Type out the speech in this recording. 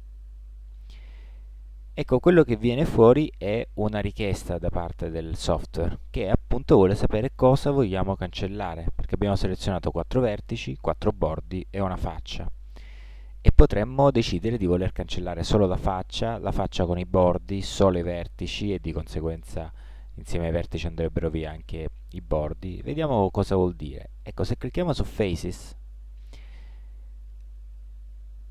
Ecco, quello che viene fuori è una richiesta da parte del software che appunto vuole sapere cosa vogliamo cancellare, perché abbiamo selezionato 4 vertici, 4 bordi e una faccia. E potremmo decidere di voler cancellare solo la faccia con i bordi, solo i vertici e di conseguenza insieme ai vertici andrebbero via anche i bordi. Vediamo cosa vuol dire. Ecco, se clicchiamo su Faces